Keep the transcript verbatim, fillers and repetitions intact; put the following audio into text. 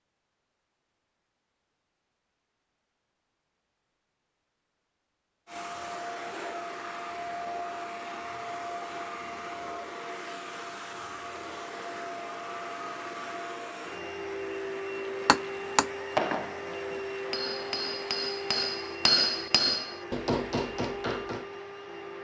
(no speech)